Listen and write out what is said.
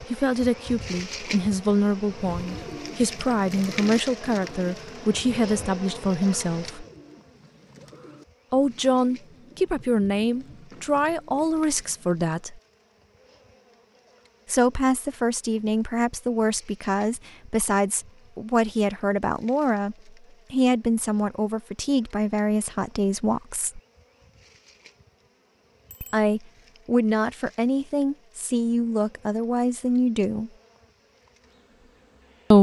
He felt it acutely in his vulnerable point, his pride in the commercial character which he had established for himself. "Oh, John, keep up your name. Try all risks for that." So passed the first evening, perhaps the worst because, besides what he had heard about Laura, he had been somewhat over-fatigued by various hot days' walks. "I would not for anything see you look otherwise than you do."